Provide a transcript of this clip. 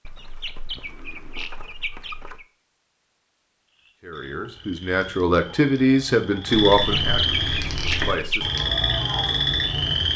Terriers whose natural activities have been too often aggravated by a system.